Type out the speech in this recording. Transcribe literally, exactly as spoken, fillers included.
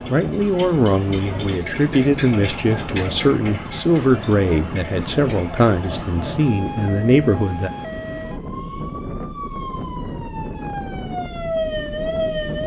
Rightly or wrongly, we attributed the mischief to a certain silver gray that had several times been seen in the neighborhood that